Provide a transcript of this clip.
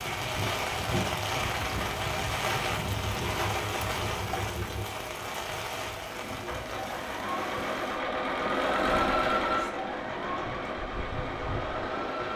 (no speech)